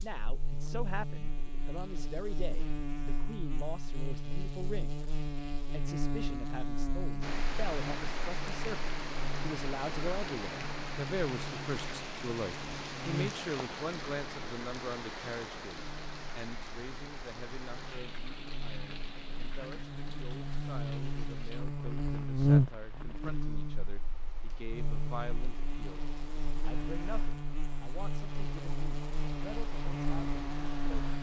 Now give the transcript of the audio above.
Now, it so happened that on this very day the Queen lost her most beautiful ring, and suspicion of having stolen it fell upon this trusty servant, who was allowed to go everywhere. Javert was the first to alight. He made sure with one glance of the number on the carriage gate, and raising the heavy knocker of beaten iron, embellished in the old style with a male goat and a satyr confronting each other, he gave a violent appeal. "I bring nothing. I want something given me. Rattle the Prince out of it, if you please."